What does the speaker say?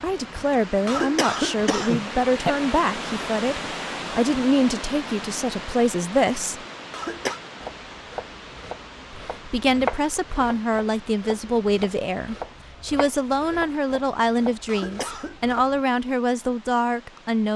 I declare, Billy, I'm not sure but we'd better turn back, he fretted. I didn't mean to take you to such a place as this. Began to press upon her like the invisible weight of air. She was alone on her little island of dreams, and all around her was the dark, unknown